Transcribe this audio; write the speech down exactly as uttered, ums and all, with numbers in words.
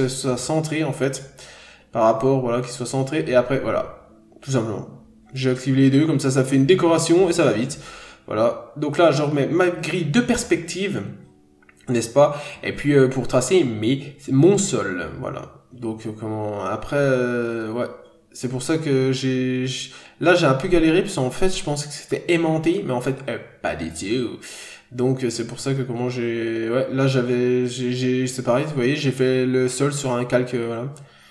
soit centré en fait, par rapport, voilà, qu'il soit centré, et après, voilà, tout simplement. J'ai activé les deux, comme ça, ça fait une décoration, et ça va vite. Voilà, donc là, je remets ma grille de perspective, n'est-ce pas? Et puis, euh, pour tracer mes, mon sol, voilà. Donc, euh, comment, après, euh, ouais, c'est pour ça que j'ai, là, j'ai un peu galéré, parce qu'en fait, je pensais que c'était aimanté, mais en fait, euh, pas du tout. Donc, c'est pour ça que comment j'ai, ouais, là, j'avais, j'ai, c'est pareil, vous voyez, j'ai fait le sol sur un calque, euh, voilà.